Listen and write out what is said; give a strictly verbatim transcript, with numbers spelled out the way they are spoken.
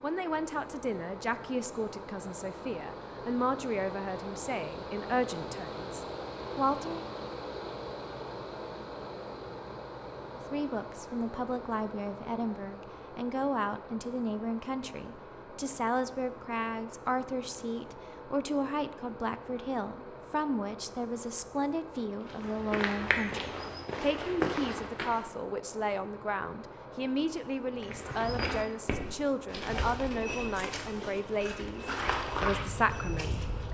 When they went out to dinner, Jackie escorted Cousin Sophia, and Marjorie overheard him saying, in urgent tones, "Walter?" Three books from the Public Library of Edinburgh, and go out into the neighbouring country, to Salisbury Crags, Arthur's Seat, or to a height called Blackford Hill, from which there was a splendid view of the lowland country. Taking the keys of the castle, which lay on the ground, he immediately released Earl of Jonas's children and other noble knights and brave ladies. There was the sacrament,